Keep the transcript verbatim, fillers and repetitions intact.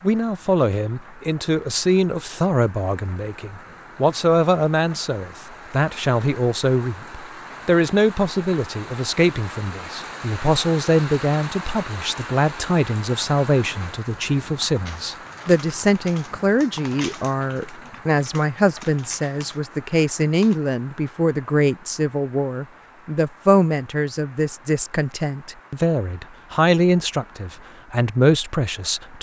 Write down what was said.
We now follow him into a scene of thorough bargain-making. Whatsoever a man soweth, that shall he also reap. There is no possibility of escaping from this. The apostles then began to publish the glad tidings of salvation to the chief of sinners. The dissenting clergy are, as my husband says was the case in England before the Great Civil War, the fomenters of this discontent. Varied, highly instructive, and most precious